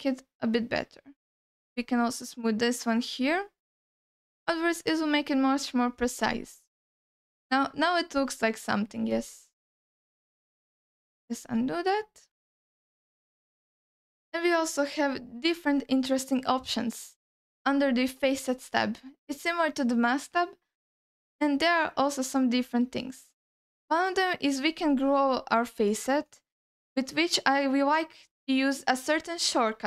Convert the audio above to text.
it a bit better. We can also smooth this one here. Otherwise, it will make it much more precise. Now it looks like something, yes. Just undo that. And we also have different interesting options under the Facets tab. It's similar to the Mask tab, and there are also some different things. One of them is we can grow our facet, with which we like to use a certain shortcut.